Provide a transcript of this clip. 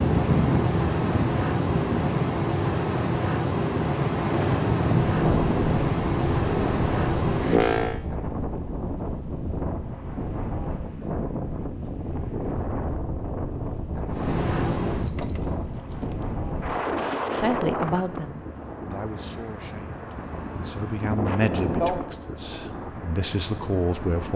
tightly about them. And I was sore ashamed. And so began the medley betwixt us, and this is the cause wherefore